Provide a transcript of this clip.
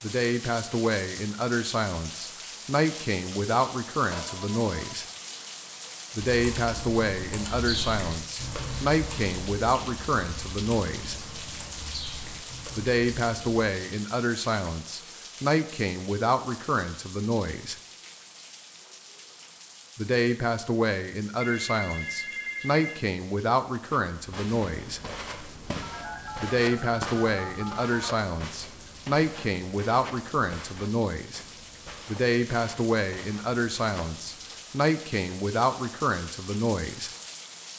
The day passed away in utter silence. Night came without recurrence of the noise. The day passed away in utter silence. Night came without recurrence of the noise. The day passed away in utter silence. Night came without recurrence of the noise. The day passed away in utter silence. Night came without recurrence of the noise. The day passed away in utter silence. Night came without recurrence of the noise. The day passed away in utter silence. Night came without recurrence of the noise.